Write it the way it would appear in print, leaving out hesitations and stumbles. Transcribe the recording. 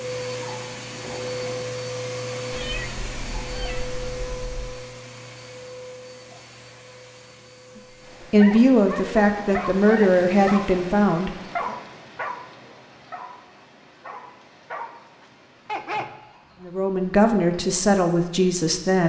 In view of the fact that the murderer hadn't been found, the Roman governor to settle with Jesus then